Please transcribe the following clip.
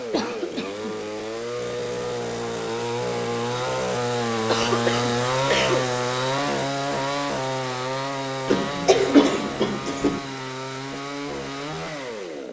(no speech)